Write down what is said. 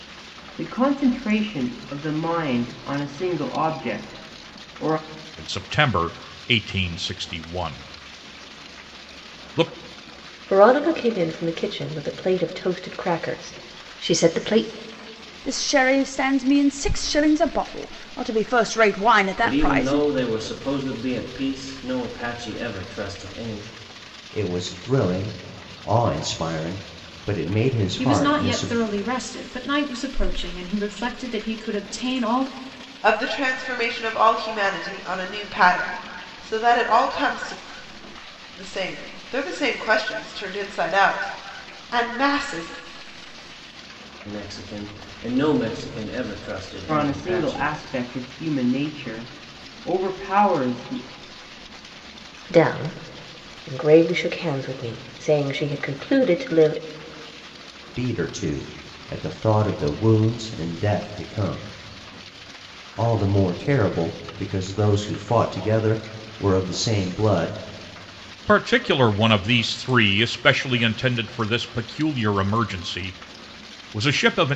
The concentration of the mind on a single object, or in September 1861. Look. Veronica came in from the kitchen with a plate of toasted crackers. She set the plate. This sherry stands me in 6 shillings a bottle. Ought to be first-rate wine at that price. Even though they were supposedly at peace, no Apache ever trusted anyone. It was thrilling, awe-inspiring, but it made his heart... He was not yet thoroughly rested, but night was approaching, and he reflected that he could obtain all... of the transformation of all humanity on a new pattern, so that it all comes to the same. They're the same questions, turned inside out. And massive. Mexican, and no Mexican ever trusted on a single aspect of human nature, overpowers the... Down, and gravely shook hands with me, saying she had concluded to live... beat or two at the thought of the wounds and death to come. All the more terrible because those who fought together were of the same blood. Particular one of these 3, especially intended for this peculiar emergency, was a ship of